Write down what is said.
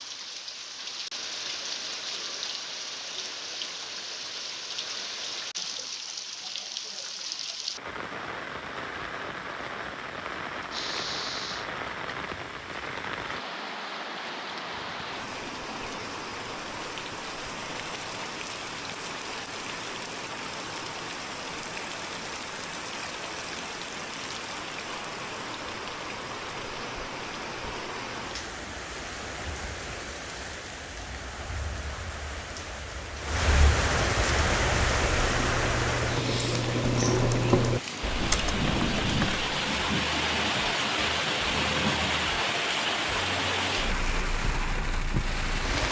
(no speech)